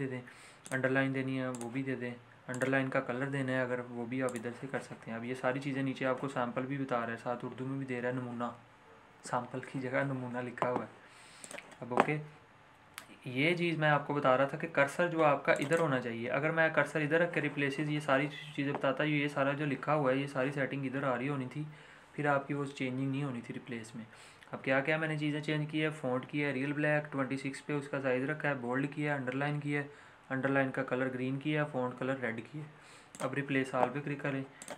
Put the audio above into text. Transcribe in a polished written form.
दे दें, अंडरलाइन देनी है वो भी दे दें, अंडरलाइन का कलर देना है अगर वो भी आप इधर से कर सकते हैं। अब ये सारी चीज़ें नीचे आपको सैम्पल भी बता रहा है, साथ उर्दू में भी दे रहा है नमूना, सैम्पल की जगह नमूना लिखा हुआ है। अब ओके, ये चीज़ मैं आपको बता रहा था कि कर्सर जो आपका इधर होना चाहिए। अगर मैं कर्सर इधर रख के रिप्लेसेस ये सारी चीज़ें बताता, ये सारा जो लिखा हुआ है ये सारी सेटिंग इधर आ रही होनी थी, फिर आपकी वो चेंजिंग नहीं होनी थी रिप्लेस में। अब क्या क्या मैंने चीज़ें चेंज की है, फ़ॉन्ट की है रियल ब्लैक 26 पे उसका साइज़ रखा है, बोल्ड किया है, अंडरलाइन किया है, अंडरलाइन का कलर ग्रीन किया है, फ़ॉन्ट कलर रेड किया है। अब रिप्लेस ऑल पे क्लिक करें,